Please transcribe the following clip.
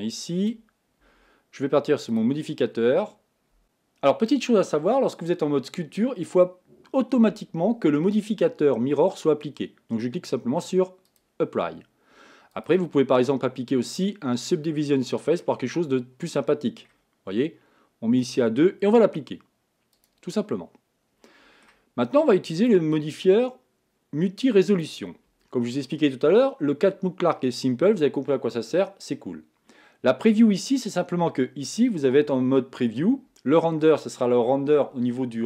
Ici, je vais partir sur mon modificateur. Alors, petite chose à savoir, lorsque vous êtes en mode sculpture, il faut automatiquement que le modificateur Mirror soit appliqué. Donc, je clique simplement sur Apply. Après, vous pouvez par exemple appliquer aussi un Subdivision Surface pour quelque chose de plus sympathique. Vous voyez, on met ici à 2 et on va l'appliquer. Tout simplement. Maintenant, on va utiliser le modifieur multi-résolution. Comme je vous ai expliqué tout à l'heure, le Cat Mood Clark est simple, vous avez compris à quoi ça sert, c'est cool. La preview ici, c'est simplement que ici, vous allez être en mode preview. Le render, ce sera le render au niveau du